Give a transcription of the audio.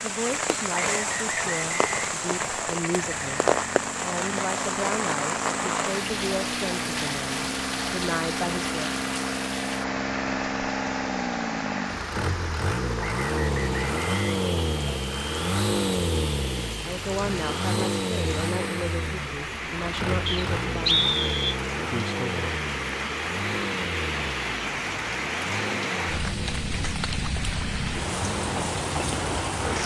The voice is marvelously pure, deep, and musical, and, like the brown eyes, displayed the real strength of the man, denied by his looks. I will go on now, for I must stay, or night will overtake me, and I shall not be able to find you. Please go on.